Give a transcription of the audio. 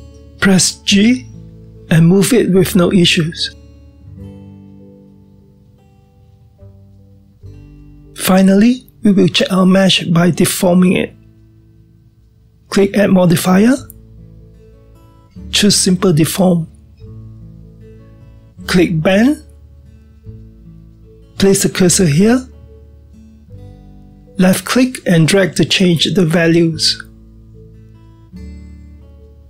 Press G and move it with no issues. Finally, we will check our mesh by deforming it. Click Add Modifier. Choose Simple Deform. Click Bend. Place the cursor here. Left click and drag to change the values.